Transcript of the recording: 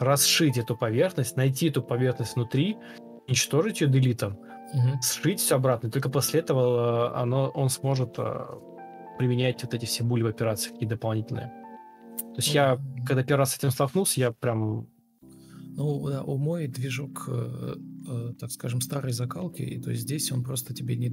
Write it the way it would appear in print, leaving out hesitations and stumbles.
расшить эту поверхность, найти эту поверхность внутри, уничтожить ее делитом, сшить все обратно, и только после этого он сможет применять вот эти все булевые операции, какие дополнительные. То есть я, когда первый раз с этим столкнулся, я прям... Ну, да, мой движок, так скажем, старой закалки, и то есть здесь он просто тебе не